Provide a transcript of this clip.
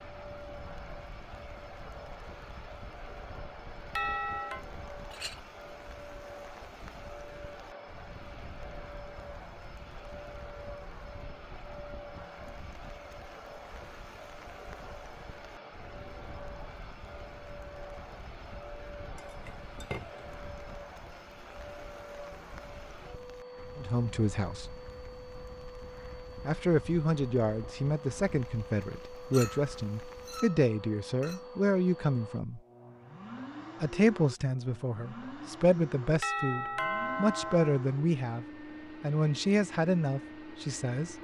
Home to his house. After a few hundred yards, he met the second Confederate, who addressed him. "Good day, dear sir. Where are you coming from?" A table stands before her, spread with the best food, much better than we have, and when she has had enough, she says,